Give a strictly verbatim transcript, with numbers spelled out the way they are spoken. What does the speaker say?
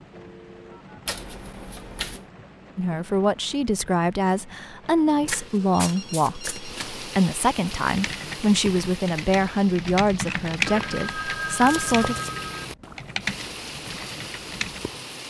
her for what she described as a nice long walk. And the second time, when she was within a bare hundred yards of her objective, some sort of